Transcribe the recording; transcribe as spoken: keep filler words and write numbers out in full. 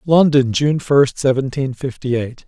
London, June first, seventeen fifty-eight.